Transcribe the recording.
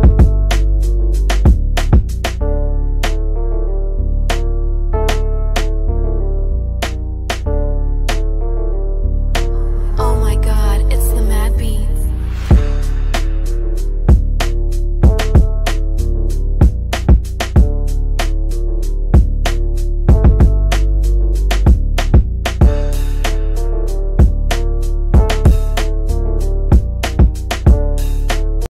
(no speech)